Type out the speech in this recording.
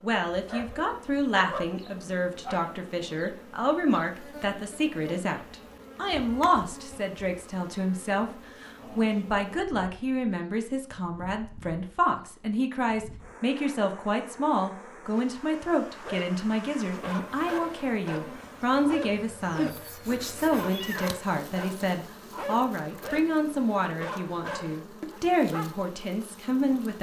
Well, if you've got through laughing, observed Dr. Fisher, I'll remark that the secret is out. I am lost, said Drakestail to himself, when by good luck he remembers his comrade friend Fox, and he cries, "Make yourself quite small, go into my throat, get into my gizzard, and I will carry you." Phronsie gave a sigh, which so went to Dick's heart that he said, "All right, bring on some water if you want to." "Dare you, Hortense, come in with